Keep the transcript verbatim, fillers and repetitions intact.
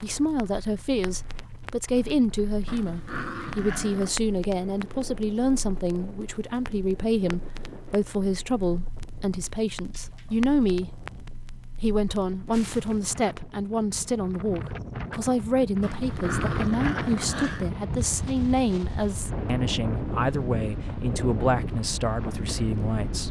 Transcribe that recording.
He smiled at her fears, but gave in to her humour. He would see her soon again, and possibly learn something which would amply repay him, both for his trouble and his patience. "You know me," he went on, one foot on the step and one still on the walk, "because I've read in the papers that the man who stood there had the same name as..." Vanishing, either way, into a blackness starred with receding lights.